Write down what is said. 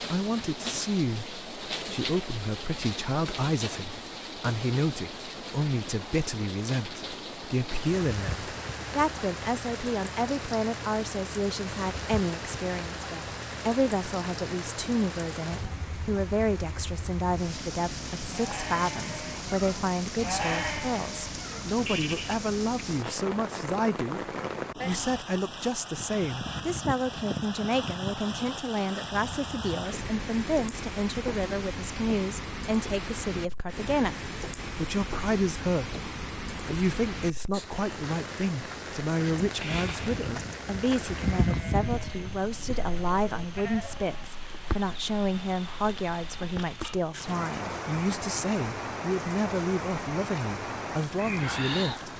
I wanted to see you. She opened her pretty child eyes at him, and he noted, only to bitterly resent, the appeal in them. That's been SOP on every planet our association's had any experience with. Every vessel has at least 2 Negroes in it, who are very dexterous in diving to the depth of 6 fathoms, where they find good store of pearls. Nobody will ever love you so much as I do. You said I look just the same. This fellow came from Jamaica with intent to land at Gracias a Dios and from thence to enter the river with his canoes and take the city of Cartagena. But your pride is hurt, and you think it's not quite the right thing to marry a rich man's widow. Of these he commanded several to be roasted alive on wooden spits for not showing him hog yards where he might steal swine. You used to say you would never leave off loving me as long as you lived.